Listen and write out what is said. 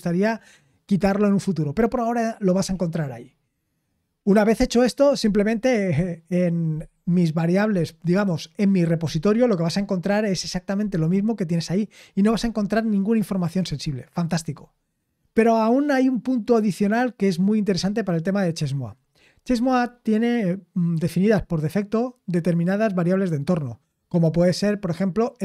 gustaría quitarlo en un futuro, pero por ahora lo vas a encontrar ahí. Una vez hecho esto, simplemente en mis variables, digamos, en mi repositorio, lo que vas a encontrar es exactamente lo mismo que tienes ahí y no vas a encontrar ninguna información sensible. Fantástico. Pero aún hay un punto adicional que es muy interesante para el tema de Chessmoa. Chessmoa tiene definidas por defecto determinadas variables de entorno, como puede ser, por ejemplo,